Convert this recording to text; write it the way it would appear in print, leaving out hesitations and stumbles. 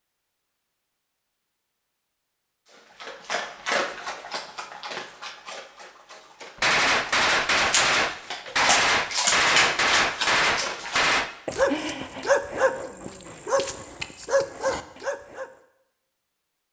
(no speech)